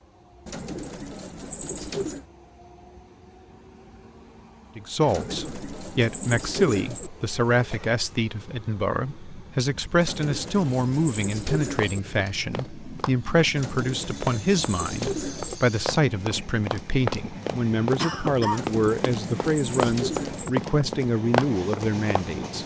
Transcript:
Exalts, yet Maxilli, the seraphic aesthete of Edinburgh, has expressed in a still more moving and penetrating fashion the impression produced upon his mind by the sight of this primitive painting, when members of Parliament were, as the phrase runs, requesting a renewal of their mandates.